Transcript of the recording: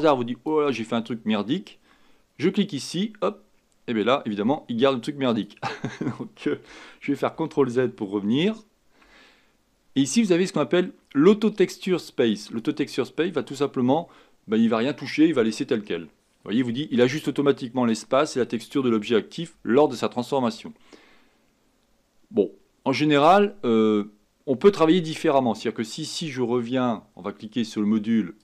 vous dit oh là j'ai fait un truc merdique, je clique ici, hop, et bien là évidemment il garde le truc merdique. Donc je vais faire CTRL Z pour revenir. Et ici vous avez ce qu'on appelle l'auto-texture space. L'auto-texture space va tout simplement, il va rien toucher, il va laisser tel quel. Vous voyez, il vous dit il ajuste automatiquement l'espace et la texture de l'objet actif lors de sa transformation. Bon, en général, on peut travailler différemment. C'est-à-dire que si je reviens, on va cliquer sur le module